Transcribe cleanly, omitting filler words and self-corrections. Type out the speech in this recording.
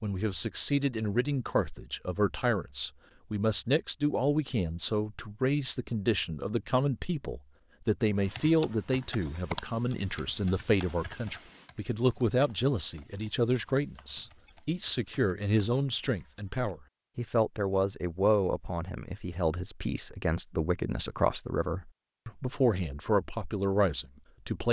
When we have succeeded in ridding Carthage of her tyrants, we must next do all we can so to raise the condition of the common people that they may feel that they too have a common interest in the fate of our country. We can look without jealousy at each other's greatness, each secure in his own strength and power. He felt there was a woe upon him if he held his peace against the wickedness across the river. Beforehand for a popular rising, to place